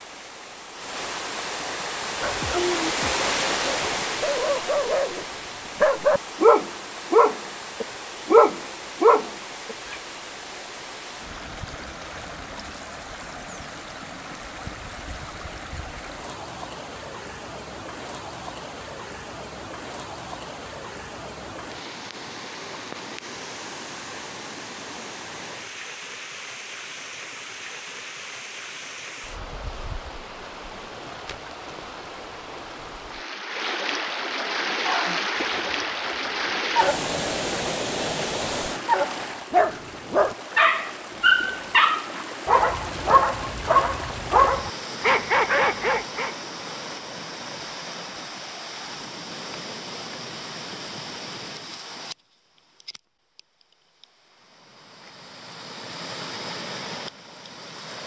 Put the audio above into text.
(no speech)